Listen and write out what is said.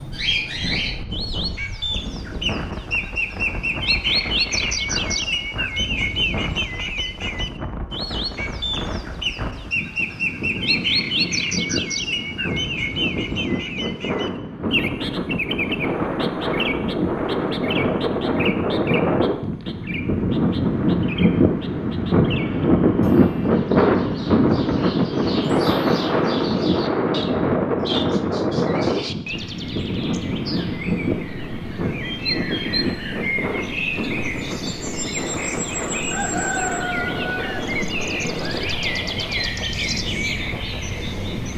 (no speech)